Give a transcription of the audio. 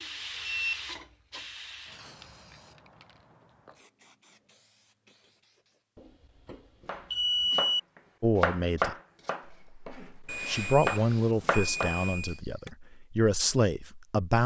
Oh, I made it. She brought one little fist down onto the other. You're a slave, a bound